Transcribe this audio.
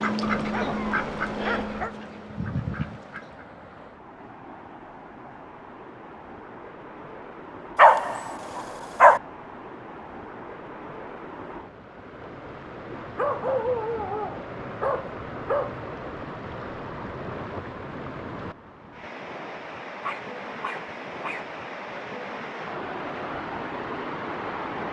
(no speech)